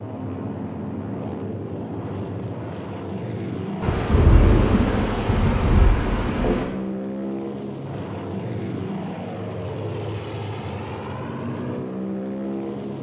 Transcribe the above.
(no speech)